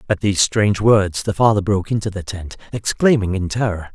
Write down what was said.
At these strange words, the father broke into the tent, exclaiming in terror,